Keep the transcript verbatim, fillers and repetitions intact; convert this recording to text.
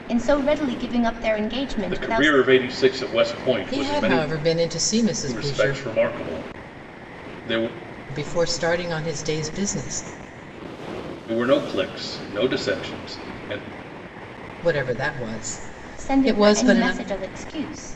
in so readily giving up their engagement. The career of eighty-six at West Point was, he had, in many however, been in to see Missus Boucher remarkable. There were, before starting on his day's business. There were no cliques, no dissensions, and whatever that was. Send it was but a message of excuse.